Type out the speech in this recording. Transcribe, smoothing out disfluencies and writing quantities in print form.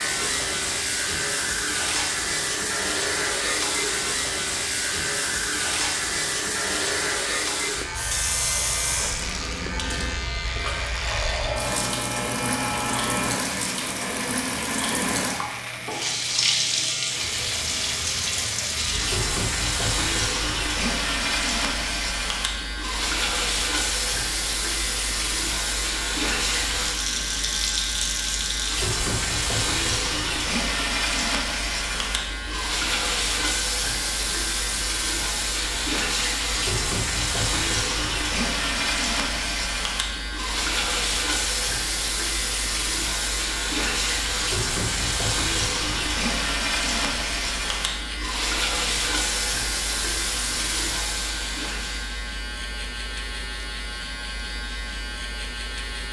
(no speech)